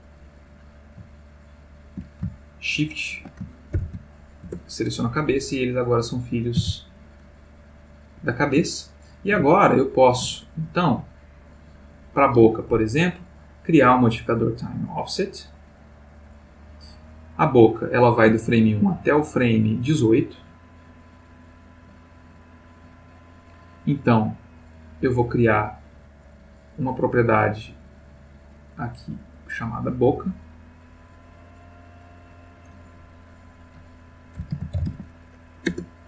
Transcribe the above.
Shift, seleciono a cabeça e eles agora são filhos da cabeça. E agora eu posso, então, para a boca, por exemplo, criar um modificador Time Offset. A boca ela vai do frame 1 até o frame 18. Então, eu vou criar uma propriedade aqui chamada boca.